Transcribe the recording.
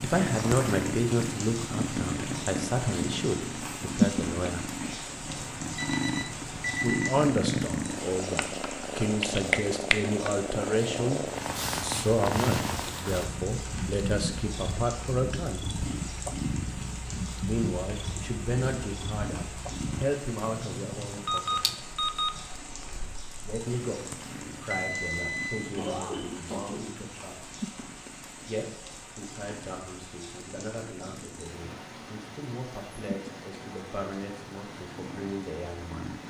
If I had not my business to look after, I certainly should, replied the lawyer. We understand all that. Can you suggest any alteration? So am I. Therefore, let us keep apart for a time. Meanwhile, should Bernard be harder, help him out of your own pocket. Let me go, cried Bernard, thinking about it, bound into a trap. Yes, replied Jarvis with another glance at the room, and still more perplexed as to the baronet's motive for bringing the young man.